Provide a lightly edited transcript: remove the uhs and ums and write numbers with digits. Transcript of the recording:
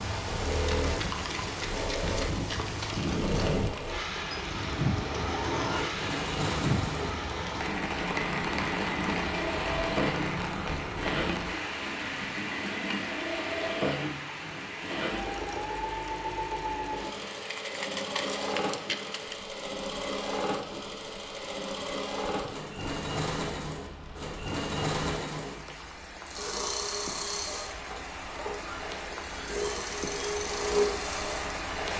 (no speech)